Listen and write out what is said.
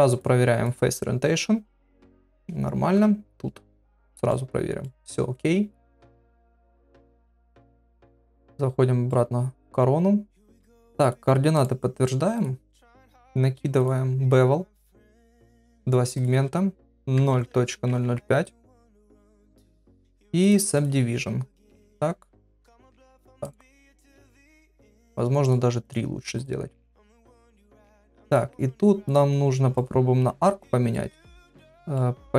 Сразу проверяем Face Orientation. Нормально. Тут сразу проверим. Все окей. Заходим обратно в корону. Так, координаты подтверждаем. Накидываем bevel. 2 сегмента. 0.005. И subdivision. Так. Так. Возможно, даже 3 лучше сделать. Так, и тут нам нужно попробуем на арк поменять.